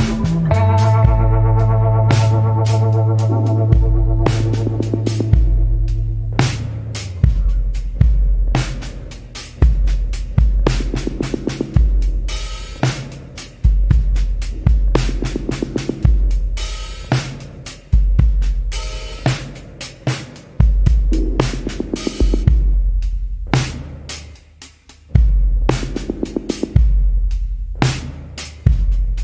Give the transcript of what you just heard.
(no speech)